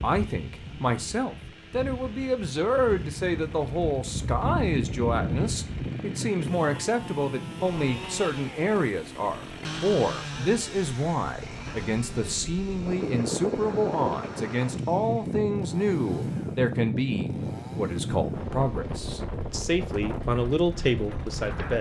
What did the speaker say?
I think, myself, that it would be absurd to say that the whole sky is gelatinous. It seems more acceptable that only certain areas are. Or, this is why, against the seemingly insuperable odds against all things new, there can be what is called progress. Safely on a little table beside the bed.